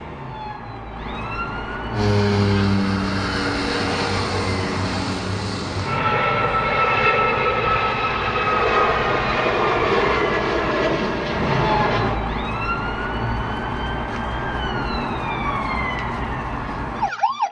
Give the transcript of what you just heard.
(no speech)